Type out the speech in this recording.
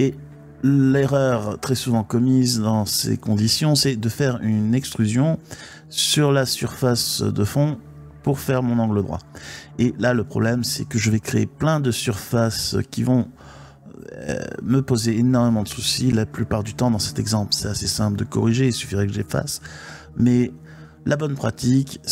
Et l'erreur très souvent commise dans ces conditions, c'est de faire une extrusion sur la surface de fond pour faire mon angle droit. Et là, le problème, c'est que je vais créer plein de surfaces qui vont me poser énormément de soucis. La plupart du temps, dans cet exemple, c'est assez simple de corriger, il suffirait que j'efface. Mais la bonne pratique,